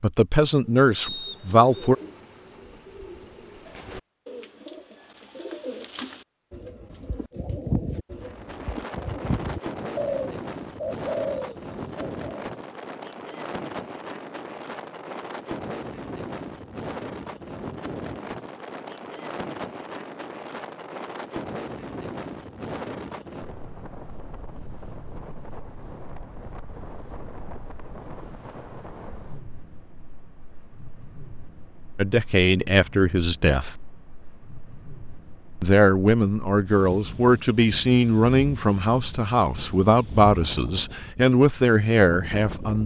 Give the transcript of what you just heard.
But the peasant nurse, Valpurga, a decade after his death. There, women or girls were to be seen running from house to house without bodices and with their hair half undone.